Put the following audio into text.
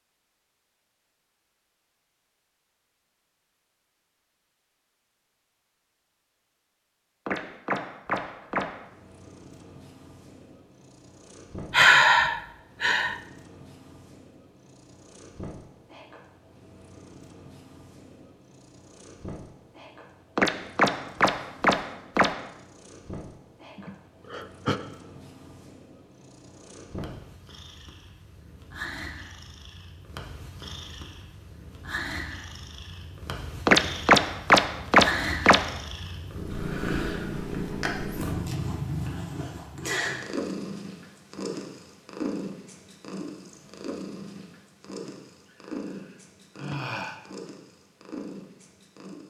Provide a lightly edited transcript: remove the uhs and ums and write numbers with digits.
(no speech)